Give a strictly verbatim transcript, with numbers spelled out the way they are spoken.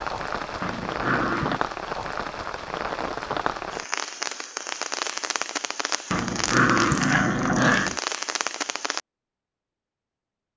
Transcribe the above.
(no speech)